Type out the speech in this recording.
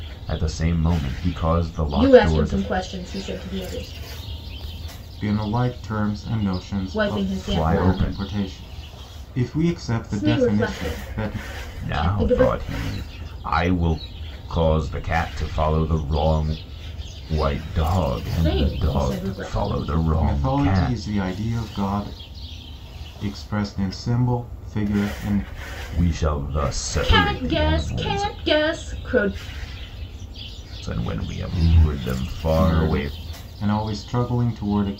At the same moment, he caused the locked doors... You asked him some questions, he said to the others. In the like terms and notions of fly open portation. If we accept the definition that... Now, thought he, I will cause the cat to follow the wrong white dog, and the dog to follow the wrong cat. Mythology is the idea of God expressed in symbol, figure, and... We shall thus separate can't guess, crowed... And when we have lured them far away... And always struggling toward a